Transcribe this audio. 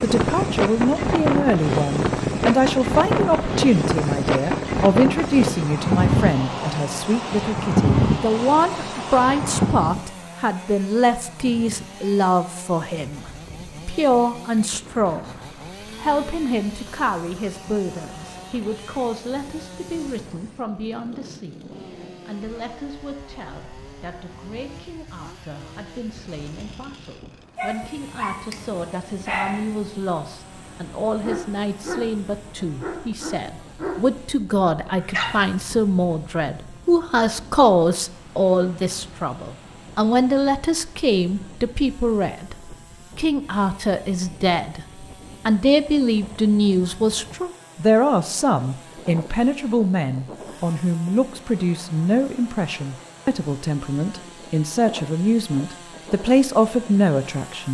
The departure will not be an early one, and I shall find an opportunity, my dear, of introducing you to my friend and her sweet little kitty. The one bright spot had been Lefty's love for him, pure and strong, helping him to carry his burdens. He would cause letters to be written from beyond the sea, and the letters would tell that the great King Arthur had been slain in battle. When King Arthur saw that his army was lost and all his knights slain but 2, he said, "Would to God I could find Sir Mordred, who has caused all this trouble." And when the letters came, the people read, "King Arthur is dead," and they believed the news was true. There are some impenetrable men on whom looks produce no impression. Temperament, in search of amusement, the place offered no attraction.